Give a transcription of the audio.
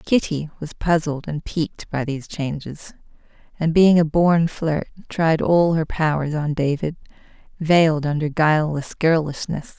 Kitty was puzzled and piqued by these changes, and being a born flirt, tried all her powers on David, veiled under guileless girlishness.